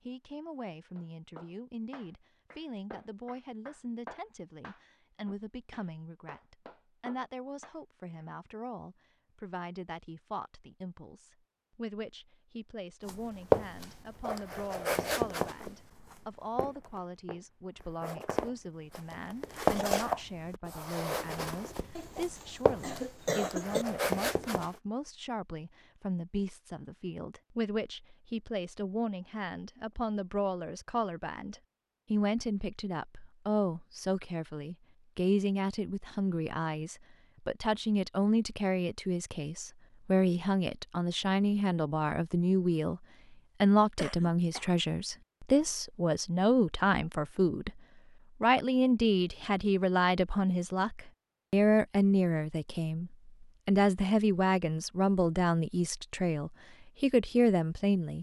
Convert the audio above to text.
He came away from the interview, indeed, feeling that the boy had listened attentively and with a becoming regret, and that there was hope for him after all, provided that he fought the impulse, with which he placed a warning hand upon the brawler's collar-band. Of all the qualities which belong exclusively to man, and are not shared by the lower animals, this surely is the one which marks him off most sharply from the beasts of the field, with which he placed a warning hand upon the brawler's collar-band. He went and picked it up, oh, so carefully, gazing at it with hungry eyes, but touching it only to carry it to his case, where he hung it on the shining handlebar of the new wheel, and locked it among his treasures. This was no time for food. Rightly indeed had he relied upon his luck. Nearer and nearer they came, and as the heavy wagons rumbled down the east trail, he could hear them plainly.